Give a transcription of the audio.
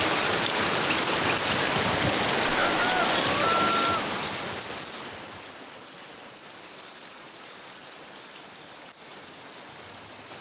(no speech)